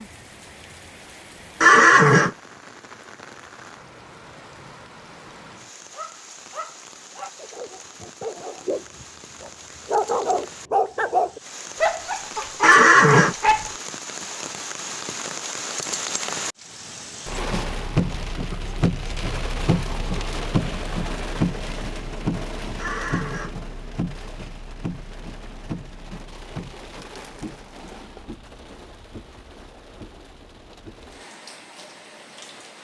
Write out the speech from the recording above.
(no speech)